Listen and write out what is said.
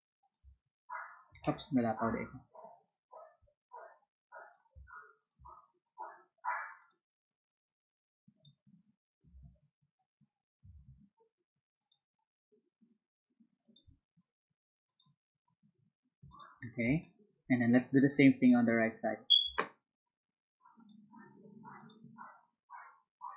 Oops, nalapaw deh ko. Okay, and then let's do the same thing on the right side.